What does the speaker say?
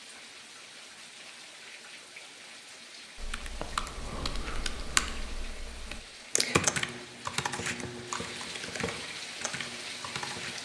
(no speech)